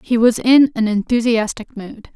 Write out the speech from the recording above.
He was in an enthusiastic mood.